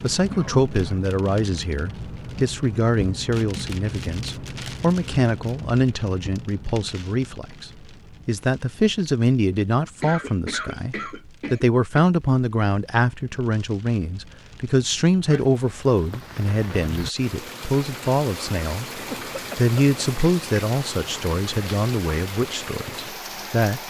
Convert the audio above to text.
The psychotropism that arises here, disregarding serial significance, or mechanical, unintelligent, repulsive reflex, is that the fishes of India did not fall from the sky, that they were found upon the ground after torrential rains because streams had overflowed and had then receded. Supposed fall of snails, that he had supposed that all such stories had gone the way of witch stories, that